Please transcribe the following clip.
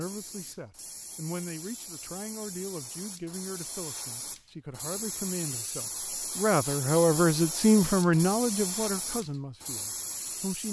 nervously set, and when they reached the trying ordeal of Jude giving her to Philistine, she could hardly command herself. Rather, however, as it seemed from her knowledge of what her cousin must feel, whom she